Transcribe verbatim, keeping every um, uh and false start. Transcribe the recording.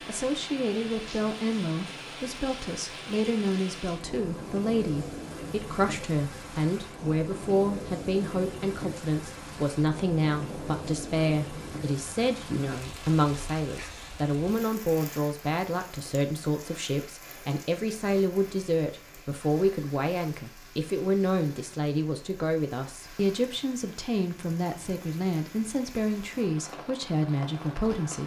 Associated with Bel-Enlil was Beltis, later known as Beltu, the Lady. It crushed her, and where before had been hope and confidence was nothing now but despair. It is said, you know, among sailors, that a woman on board draws bad luck to certain sorts of ships, and every sailor would desert before we could weigh anchor, if it were known this lady was to go with us. The Egyptians obtained from that sacred land incense-bearing trees which had magical potency.